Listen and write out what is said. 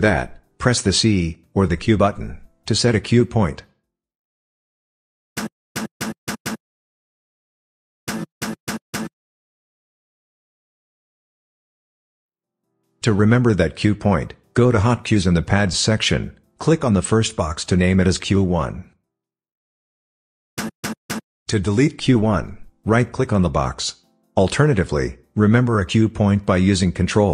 That, press the C, or the Q button, to set a cue point. To remember that cue point, go to Hot Cues in the Pads section, click on the first box to name it as Q1. To delete Q1, right-click on the box. Alternatively, remember a cue point by using Ctrl